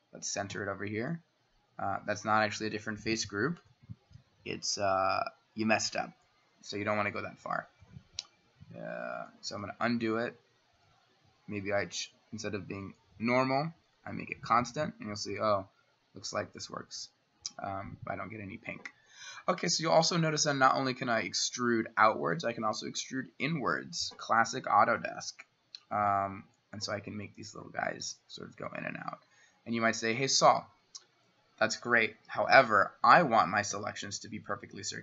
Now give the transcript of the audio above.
Let's center it over here. That's not actually a different face group. It's you messed up, so you don't want to go that far. So I'm going to undo it. Maybe instead of being normal, I make it constant, and you'll see, oh, looks like this works. I don't get any pink. Okay, so you'll also notice that not only can I extrude outwards, I can also extrude inwards. Classic Autodesk. And so I can make these little guys sort of go in and out. And you might say, hey, Saul, that's great. However, I want my selections to be perfectly circular.